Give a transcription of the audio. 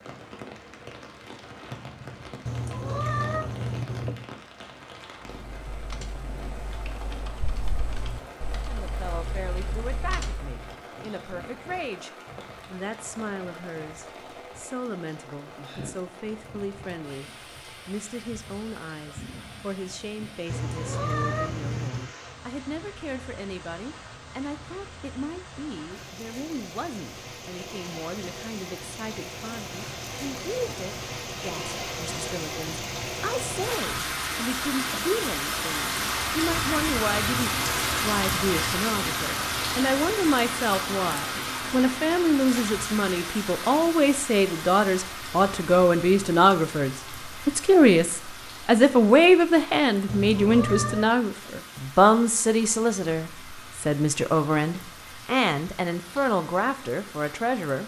Barely threw it back at me, in a perfect rage. And that smile of hers, so lamentable and so faithfully friendly, misted his own eyes, for his shamefacedness knew no end. I had never cared for anybody, and I thought it might be there really wasn't anything more than a kind of excited fondness. And believed it, gasped Mr. Spillikins. I said, and it didn't do anything. You might wonder why I didn't be a stenographer, and I wonder myself why. When a family loses its money, people always say the daughters ought to go and be stenographers. It's curious, as if a wave of the hand made you into a stenographer. Bum city solicitor, said Mr. Overend, and an infernal grafter for a treasurer.